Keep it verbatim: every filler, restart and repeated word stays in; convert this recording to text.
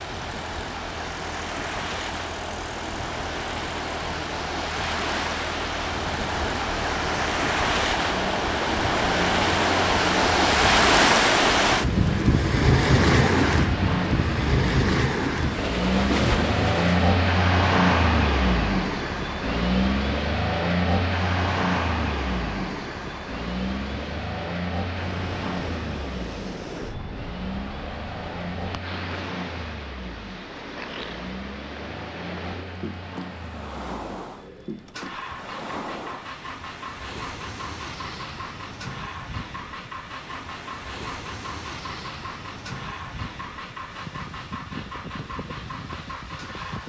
(no speech)